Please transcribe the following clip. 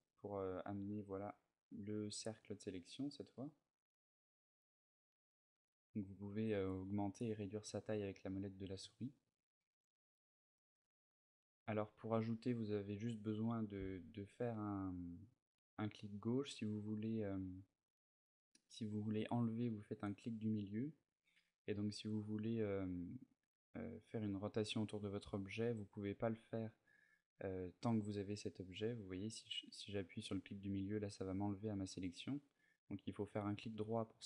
pour amener voilà, le cercle de sélection cette fois. Donc vous pouvez augmenter et réduire sa taille avec la molette de la souris. Alors pour ajouter, vous avez juste besoin de faire un clic gauche. Si vous voulez enlever, vous faites un clic du milieu. Et donc si vous voulez faire une rotation autour de votre objet, vous ne pouvez pas le faire tant que vous avez cet objet. Vous voyez, si j'appuie sur le clic du milieu, là ça va m'enlever à ma sélection. Donc il faut faire un clic droit pour